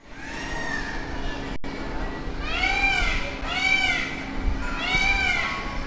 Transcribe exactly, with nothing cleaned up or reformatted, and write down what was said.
(no speech)